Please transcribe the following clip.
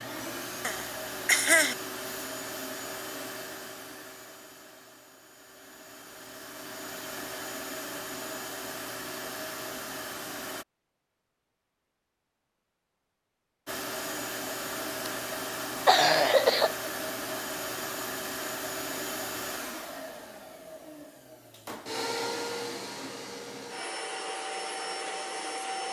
(no speech)